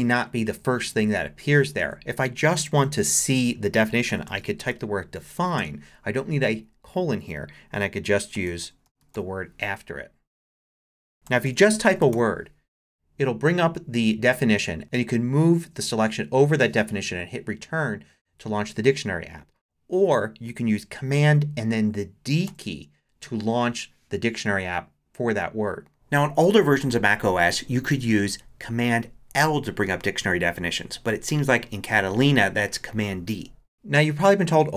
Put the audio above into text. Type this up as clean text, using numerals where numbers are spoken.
not be the first thing that appears there. If I just want to see the definition I could type the word define. I don't need a colon here and I could just use the word after it. Now if you just type a word it'll bring up the definition and you can move the selection over that definition and hit return to launch the dictionary app. Or you can use Command and then the D key to launch the dictionary app for that word. Now in older versions of Mac OS you could use Command L to bring up dictionary definitions, but it seems like in Catalina that's Command D. Now you've probably been told